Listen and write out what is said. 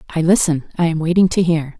I listen. I am waiting to hear.